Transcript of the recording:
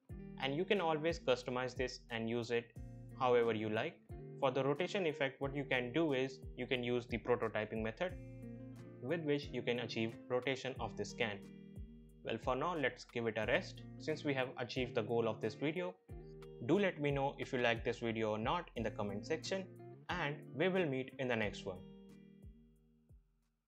and you can always customize this and use it however you like. For the rotation effect, what you can do is you can use the prototyping method, with which you can achieve rotation of this can. Well, for now, let's give it a rest since we have achieved the goal of this video. Do let me know if you like this video or not in the comment section, and we will meet in the next one.